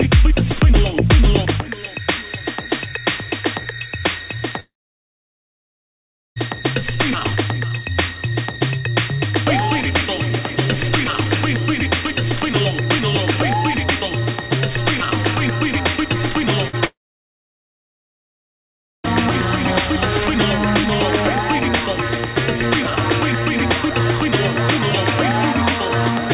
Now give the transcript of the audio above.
(no speech)